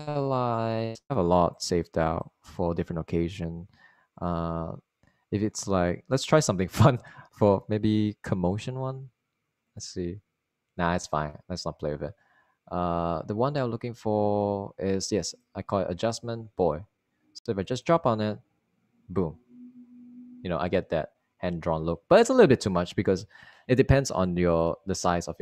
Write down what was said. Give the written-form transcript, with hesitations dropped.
I have a lot saved out for different occasion. If it's like, let's try something fun for maybe commotion one. Let's see. Nah, it's fine. Let's not play with it. The one that I'm looking for is, yes, I call it adjustment boy. So if I just drop on it, boom. I get that hand-drawn look. But it's a little bit too much because it depends on the size of